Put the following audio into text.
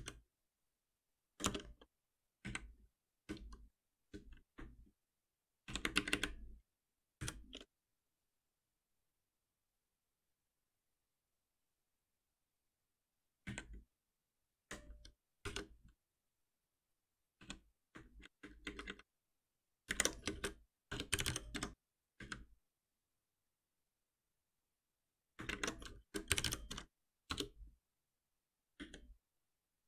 (no speech)